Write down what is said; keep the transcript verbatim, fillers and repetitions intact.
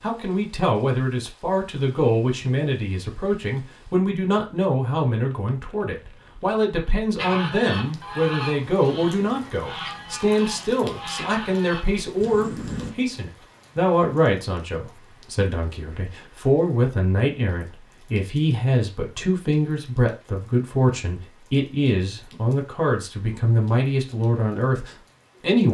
How can we tell whether it is far to the goal which humanity is approaching when we do not know how men are going toward it, while it depends on them whether they go or do not go, stand still, slacken their pace, or hasten it? Thou art right, Sancho, said Don Quixote, for with a knight-errant, if he has but two fingers' breadth of good fortune, it is on the cards to become the mightiest lord on earth. Anyone